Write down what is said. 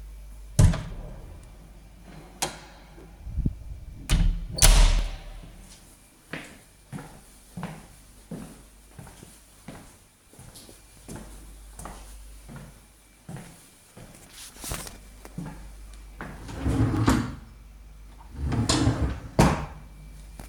(no speech)